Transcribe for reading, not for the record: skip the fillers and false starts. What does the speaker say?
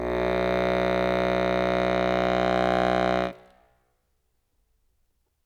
(no speech)